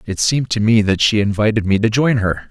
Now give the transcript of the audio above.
It seemed to me that she invited me to join her.